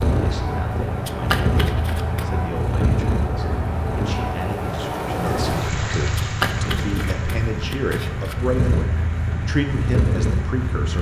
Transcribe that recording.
Listen, nothing. Said the old lady Jones. And she added the description that seemed to be a panegyric of Braithwaite, treating him as the precursor